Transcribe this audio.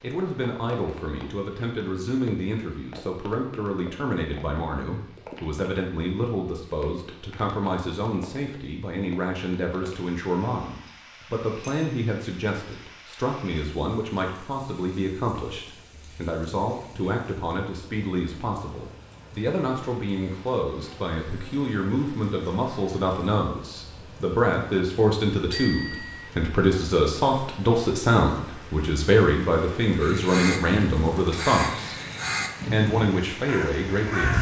It would have been idle for me to have attempted resuming the interview so peremptorily terminated by Marnoo, who was evidently little disposed to compromise his own safety by any rash endeavours to ensure mine; but the plan he had suggested struck me as one which might possibly be accomplished, and I resolved to act upon it as speedily as possible. The other nostril being closed by a peculiar movement of the muscles about the nose, the breath is forced into the tube, and produces a soft dulcet sound, which is varied by the fingers running at random over the stops, and one in which Fayaway greatly